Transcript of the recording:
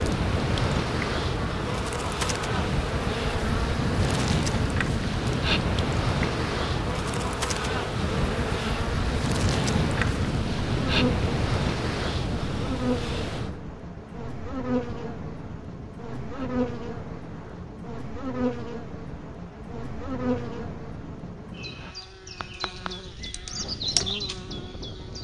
(no speech)